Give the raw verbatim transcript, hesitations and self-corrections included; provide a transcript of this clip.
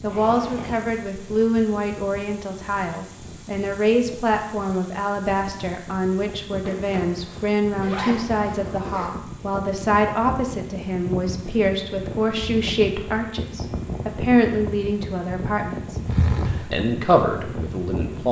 The walls were covered with blue and white oriental tiles, and a raised platform of alabaster on which were divans ran round two sides of the hall, while the side opposite to him was pierced with horseshoe-shaped arches, apparently leading to other apartments, and covered with linen cloth.